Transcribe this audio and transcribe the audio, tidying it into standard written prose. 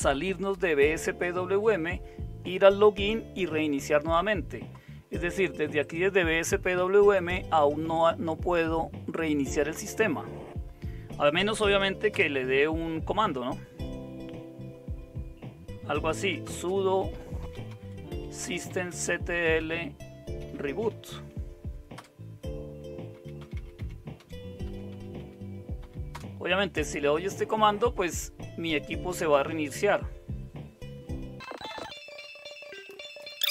salirnos de BSPWM, ir al login y reiniciar nuevamente. Es decir, desde aquí, desde BSPWM, aún no puedo reiniciar el sistema. A menos obviamente que le dé un comando, ¿no? Algo así, sudo systemctl reboot. Obviamente si le doy este comando, pues mi equipo se va a reiniciar.